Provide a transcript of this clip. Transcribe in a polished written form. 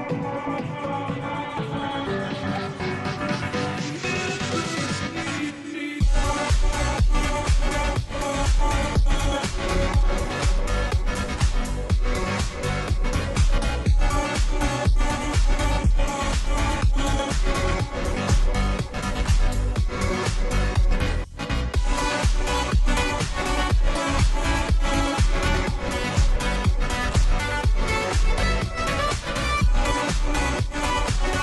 (no speech)